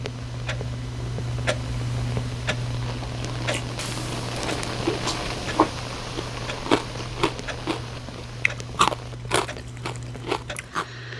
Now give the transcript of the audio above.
(no speech)